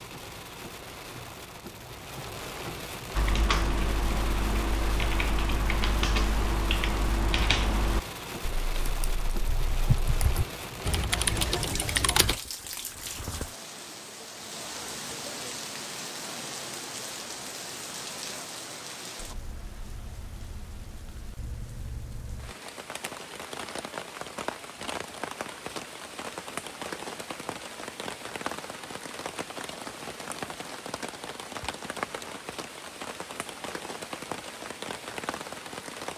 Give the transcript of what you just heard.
(no speech)